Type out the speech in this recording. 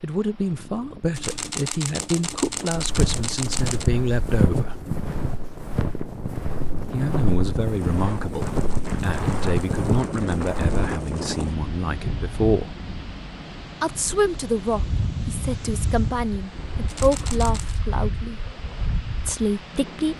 It would have been far better if he had been cooked last Christmas instead of being left over. The animal was very remarkable, and Davy could not remember ever having seen one like it before. "I'll swim to the rock," he said to his companion, and both laughed loudly. It lay thickly